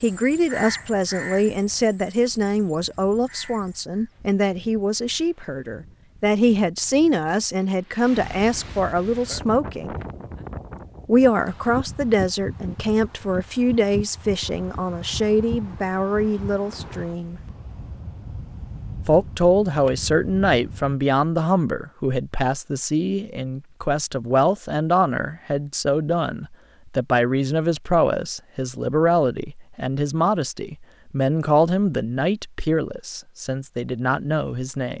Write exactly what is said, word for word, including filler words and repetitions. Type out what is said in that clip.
He greeted us pleasantly and said that his name was Olaf Swanson and that he was a sheep herder, that he had seen us and had come to ask for a little smoking. We are across the desert and camped for a few days fishing on a shady, bowery little stream. Folk told how a certain knight from beyond the Humber, who had passed the sea in quest of wealth and honor, had so done, that by reason of his prowess, his liberality, and his modesty, men called him the Knight Peerless, since they did not know his name.